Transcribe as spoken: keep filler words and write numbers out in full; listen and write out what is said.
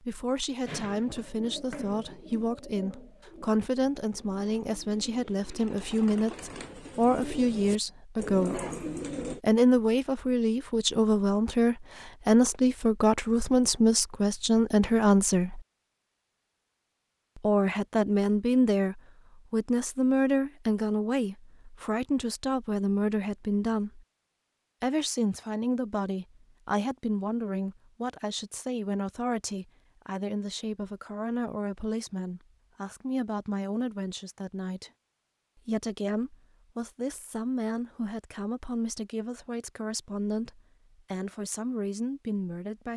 Before she had time to finish the thought, he walked in, confident and smiling as when she had left him a few minutes or a few years ago. And in the wave of relief which overwhelmed her, Annesley forgot Ruthven Smith's question and her answer. Or had that man been there, witnessed the murder, and gone away, frightened to stop where the murder had been done? Ever since finding the body, I had been wondering what I should say when authority, either in the shape of a coroner or a policeman, asked me about my own adventures that night. Yet again, was this some man who had come upon Mister Gilverthwaite's correspondent, and for some reason been murdered by